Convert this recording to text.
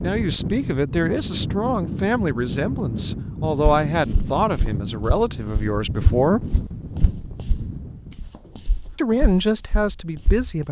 Now you speak of it, there is a strong family resemblance, although I hadn't thought of him as a relative of yours before. Mr. Wren just has to be busy about